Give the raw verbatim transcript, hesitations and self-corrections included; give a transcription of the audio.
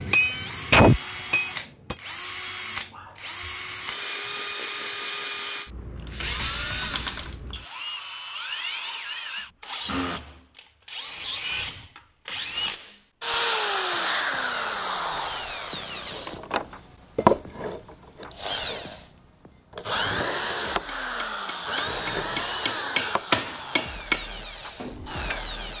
(no speech)